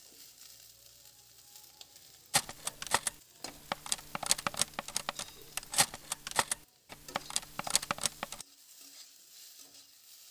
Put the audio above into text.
(no speech)